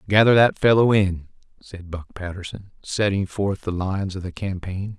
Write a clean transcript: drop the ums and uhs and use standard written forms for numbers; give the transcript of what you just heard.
"Gather that fellow in," said Buck Patterson, setting forth the lines of the campaign.